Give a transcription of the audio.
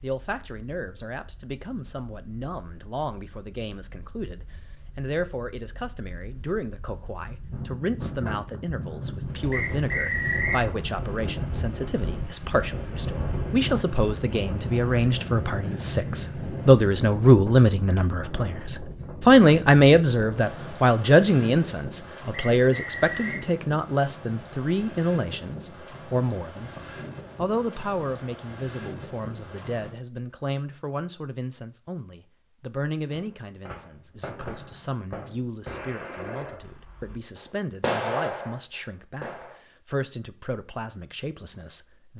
The olfactory nerves are apt to become somewhat numbed long before the game is concluded, and therefore it is customary, during the Kokwai, to rinse the mouth at intervals with pure vinegar, by which operation sensitivity is partially restored. We shall suppose the game to be arranged for a party of 6, though there is no rule limiting the number of players. Finally, I may observe that, while judging the incense, a player is expected to take not less than 3 inhalations, or more than 5. Although the power of making visible the forms of the dead has been claimed for one sort of incense only, the burning of any kind of incense is supposed to summon viewless spirits in multitude. For it be suspended, and life must shrink back, first into protoplasmic shapelessness,